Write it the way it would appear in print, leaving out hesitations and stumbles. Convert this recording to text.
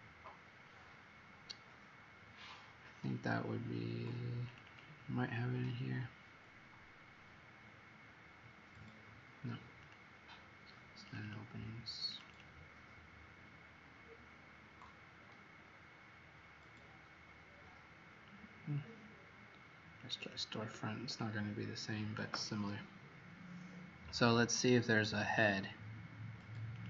I think that would be, might have it in here. No, it's not in openings. Let's try storefront. It's not going to be the same, but similar. So let's see if there's a head.